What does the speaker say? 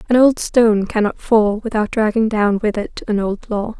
An old stone cannot fall without dragging down with it an old law.